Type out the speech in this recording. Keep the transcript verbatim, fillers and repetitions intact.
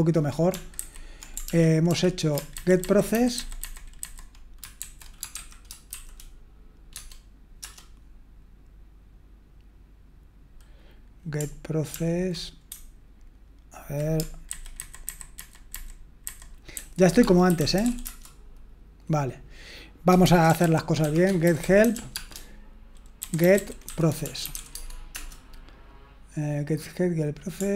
un poquito mejor. Eh, hemos hecho get process. Get process. A ver. Ya estoy como antes, ¿eh? Vale. Vamos a hacer las cosas bien. Get help. Get process. Eh, get help, get process.